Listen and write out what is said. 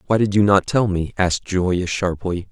"Why did you not tell me?" asked Julia sharply.